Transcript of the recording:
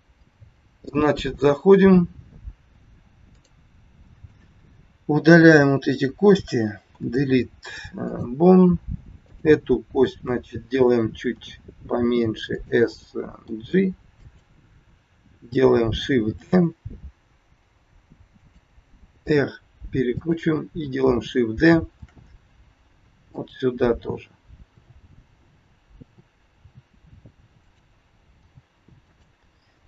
Значит, заходим, удаляем вот эти кости, delete bone. Эту кость, значит, делаем чуть поменьше, SG, делаем Shift M, R перекручиваем и делаем Shift D, вот сюда тоже.